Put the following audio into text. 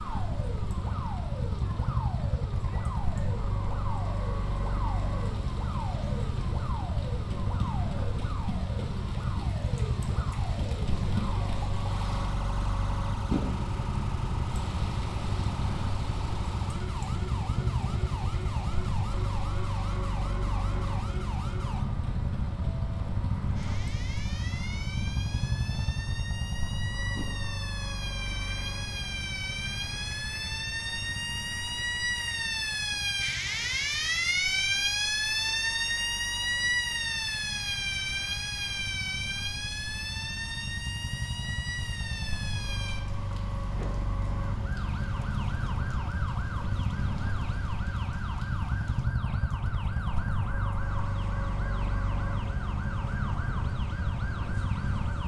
(no speech)